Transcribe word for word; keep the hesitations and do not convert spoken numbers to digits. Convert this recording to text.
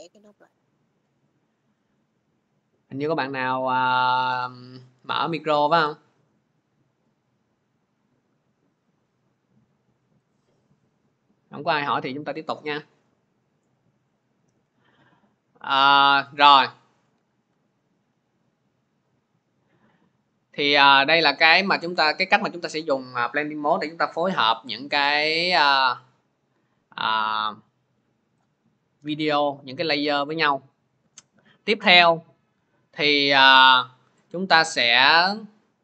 cái nút lại. Hình như có bạn nào uh, mở micro phải không? Không có ai hỏi thì chúng ta tiếp tục nha. À, rồi. Thì à, đây là cái mà chúng ta cái cách mà chúng ta sẽ dùng à, blending mode để chúng ta phối hợp những cái à, à, video, những cái layer với nhau. Tiếp theo thì à, chúng ta sẽ